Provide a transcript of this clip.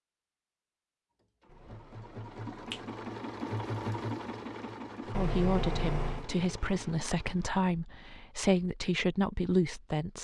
For he ordered him to his prison a second time, saying that he should not be loosed thence